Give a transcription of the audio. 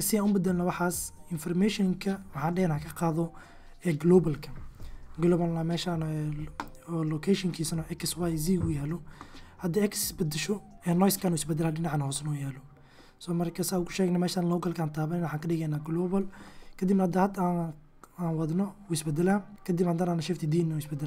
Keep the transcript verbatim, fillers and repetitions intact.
si aan bedelno waxaas informationka waxaan dheena ka qaado ee globalka global la meeshaan oo locationkiisana x y z uu yaalo hadda x bedesho ee noise kan is bedela dhinacan hoos noo yaalo soo marka saa ku sheegna meeshaan local kan taaban waxaan ka dhigaynaa global kadibna hadda aan wadno is bedela kadib haddana shift d no is bedela